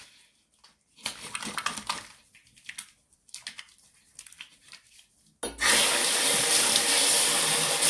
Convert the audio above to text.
(no speech)